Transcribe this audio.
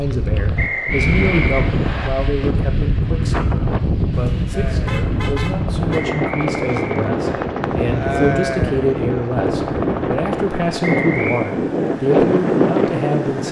kinds of air was nearly doubled while they were kept in quicksand, but fixed air was not so much increased as the rest, and phlogisticated air less, but after passing through the water, they appeared not to have been